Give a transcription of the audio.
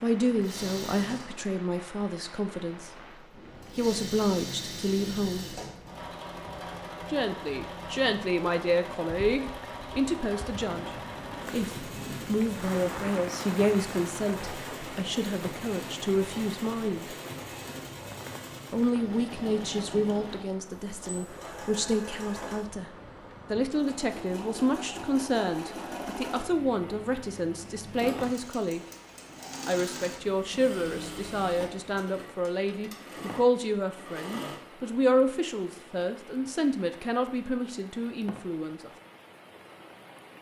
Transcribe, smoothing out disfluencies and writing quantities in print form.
By doing so, I have betrayed my father's confidence. He was obliged to leave home. Gently, gently, my dear colleague, interposed the judge. If, moved by your prayers, he gave his consent, I should have the courage to refuse mine. Only weak natures revolt against a destiny which they cannot alter. The little detective was much concerned at the utter want of reticence displayed by his colleague. I respect your chivalrous desire to stand up for a lady who calls you her friend, but we are officials first, and sentiment cannot be permitted to influence us.